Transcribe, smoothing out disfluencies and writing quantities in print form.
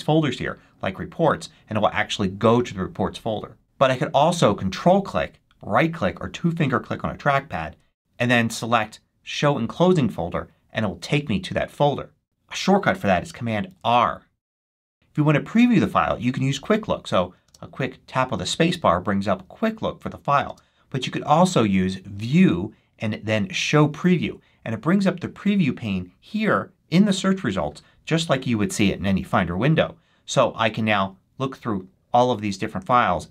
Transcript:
folders here like reports and it will actually go to the reports folder. But I could also control click, right click, or 2-finger click on a trackpad and then select show in closing folder and it will take me to that folder. A shortcut for that is Command R. If you want to preview the file you can use Quick Look. So a quick tap of the spacebar brings up Quick Look for the file. But you could also use View and then Show Preview. And it brings up the preview pane here in the search results just like you would see it in any Finder window. So I can now look through all of these different files